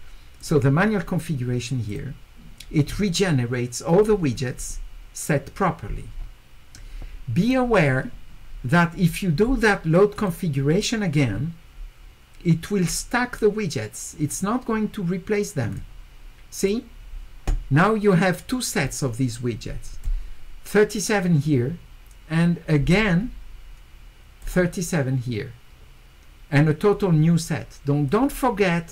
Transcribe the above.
So the manual configuration here, it regenerates all the widgets set properly. Be aware that if you do that load configuration again, it will stack the widgets. It's not going to replace them. See? Now you have two sets of these widgets. 37 here, and again 37 here. And a total new set. Don't forget